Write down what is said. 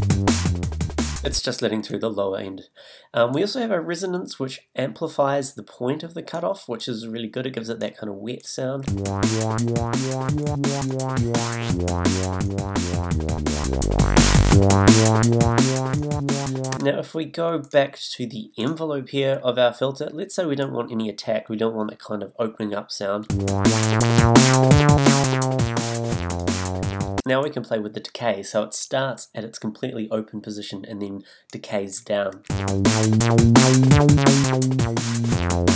It's just letting through the lower end. We also have a resonance which amplifies the point of the cutoff, which is really good. It gives it that kind of wet sound. Now if we go back to the envelope here of our filter, let's say we don't want any attack, we don't want a kind of opening up sound. Now we can play with the decay, so it starts at its completely open position and then decays down.